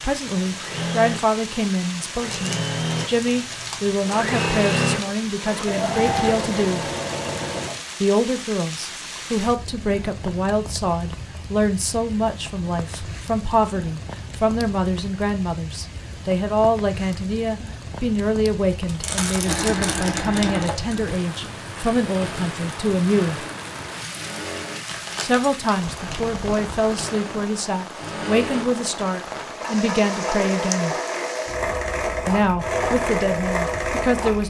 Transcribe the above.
Presently, Grandfather came in and spoke to me. "Jimmy, we will not have prayers this morning because we have a great deal to do." The older girls, who helped to break up the wild sod, learned so much from life, from poverty, from their mothers and grandmothers. They had all, like Antonia, been early awakened and made observant by coming at a tender age from an old country to a new. Several times the poor boy fell asleep where he sat, wakened with a start, and began to pray again. Now, with the dead man, because there was